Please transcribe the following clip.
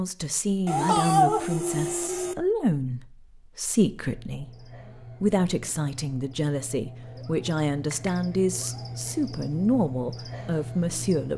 was to see Madame la Princess alone, secretly, without exciting the jealousy, which I understand is supernormal, of Monsieur le